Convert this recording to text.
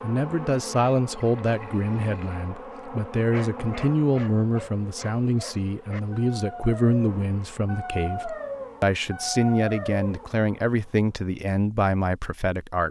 Never does silence hold that grim headland, but there is a continual murmur from the sounding sea and the leaves that quiver in the winds from the cave. I should sin yet again, declaring everything to the end by my prophetic art.